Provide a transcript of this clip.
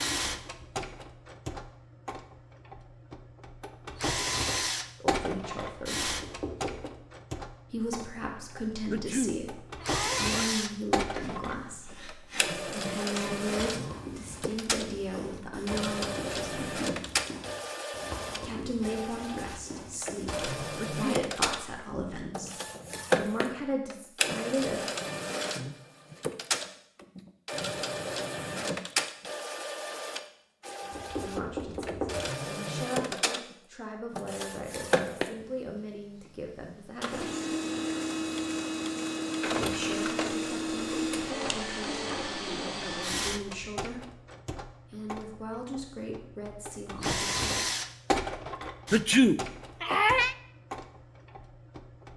He was perhaps content to see it, when he looked in the glass. And had a distinct idea of the underlying features. Captain lay upon rest, sleep, or quiet thoughts at all events. And Mark had a decided tribe of letter writers, simply omitting to give them his address. Shoulder, and with Wilder's great red seal on his head. The Jew!